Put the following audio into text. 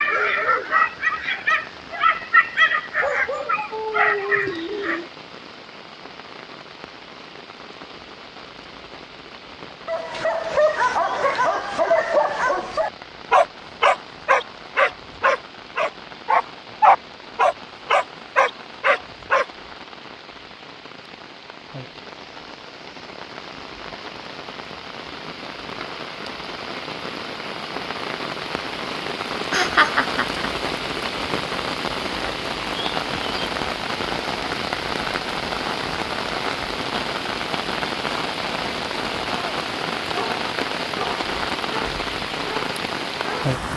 (no speech)